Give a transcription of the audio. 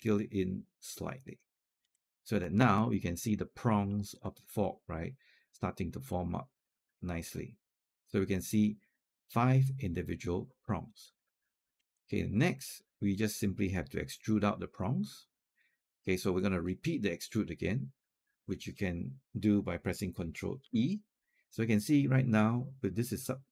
scale it in slightly, so that now you can see the prongs of the fork, right, starting to form up nicely. So we can see 5 individual prongs. Okay, next we just simply have to extrude out the prongs. Okay, so we're going to repeat the extrude again, which you can do by pressing Ctrl E. So you can see right now, but this is